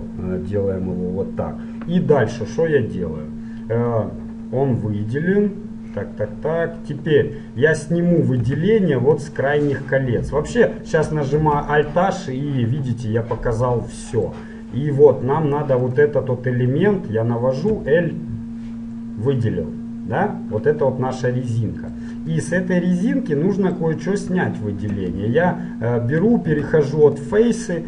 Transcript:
Делаем его вот так. И дальше, что я делаю? Он выделен. Так. Теперь я сниму выделение вот с крайних колец. Вообще, сейчас нажимаю Alt-H и видите, я показал все. И вот нам надо вот этот вот элемент, я навожу, L выделил. Да? Вот это вот наша резинка. И с этой резинки нужно кое-что снять выделение. Я беру, перехожу от фейсы